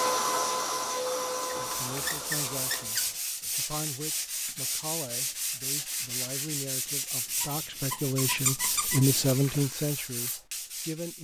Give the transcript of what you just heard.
commercial transaction, upon which Macaulay based the lively narrative of stock speculation in the 17th century, given